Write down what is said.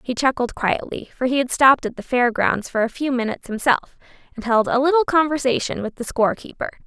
He chuckled quietly, for he had stopped at the fairgrounds for a few minutes himself, and held a little conversation with the scorekeeper.